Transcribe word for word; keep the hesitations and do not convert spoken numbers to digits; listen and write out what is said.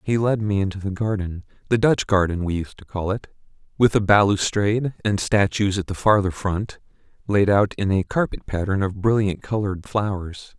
He led me into the garden, the Dutch garden we used to call it, with a balustrade and statues at the farther front, laid out in a carpet pattern of brilliant colored flowers.